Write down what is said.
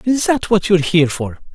Is that what you're here for?